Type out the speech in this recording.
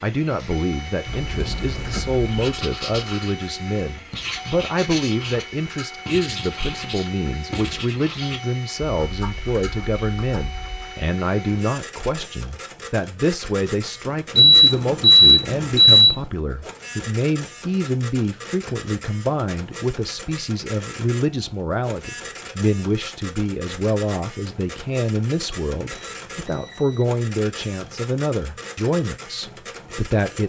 I do not believe that interest is the sole motive of religious men, but I believe that interest is the principal means which religions themselves employ to govern men, and I do not question that this way they strike into the multitude and become popular. It may even be frequently combined with a species of religious morality. Men wish to be as well off as they can in this world without foregoing their chance of another enjoyments, but that it